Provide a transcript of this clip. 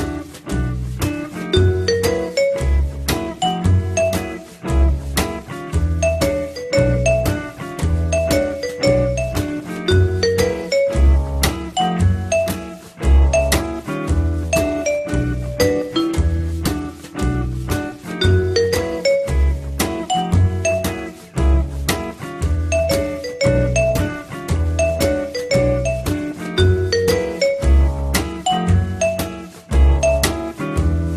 (no speech)